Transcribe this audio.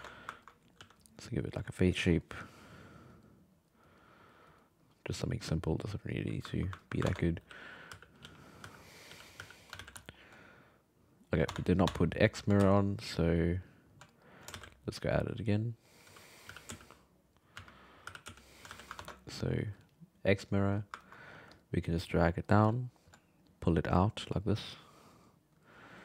So give it like a face shape. Just something simple, doesn't really need to be that good. Okay, we did not put X mirror on, so let's go add it again. So X mirror, we can just drag it down, pull it out like this,